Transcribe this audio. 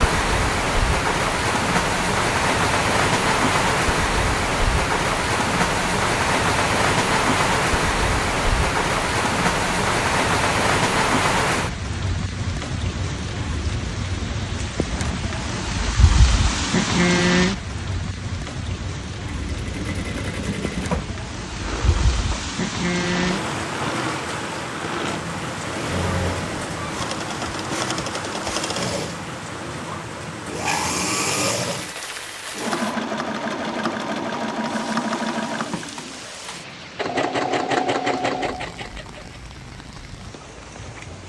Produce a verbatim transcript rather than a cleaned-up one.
(no speech)